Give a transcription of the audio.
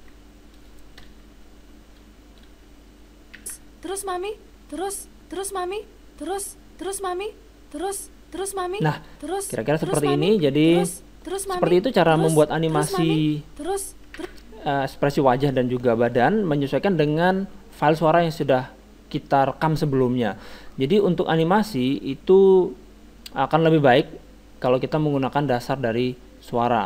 Terus Mami, terus Mami, terus Mami, terus Mami. Nah, kira-kira seperti ini. Jadi seperti itu cara membuat animasi ekspresi wajah dan juga badan menyesuaikan dengan file suara yang sudah kita rekam sebelumnya. Jadi untuk animasi itu akan lebih baik kalau kita menggunakan dasar dari suara.